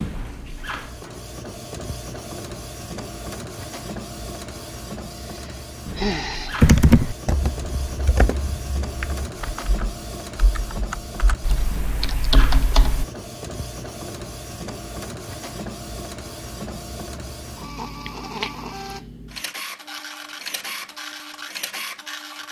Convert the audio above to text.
(no speech)